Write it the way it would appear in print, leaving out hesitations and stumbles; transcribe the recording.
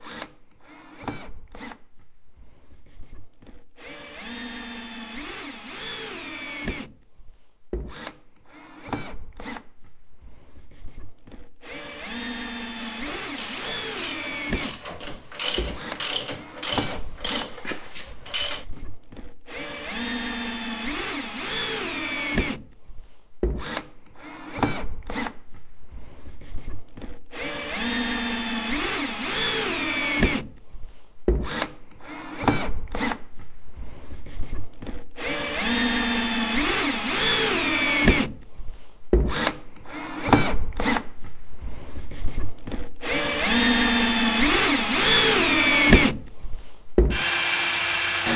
(no speech)